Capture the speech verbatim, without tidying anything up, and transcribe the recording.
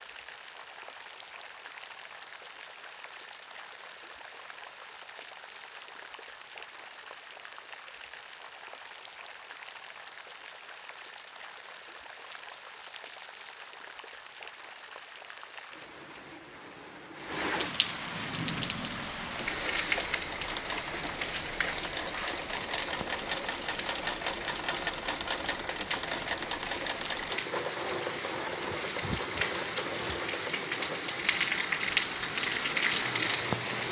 (no speech)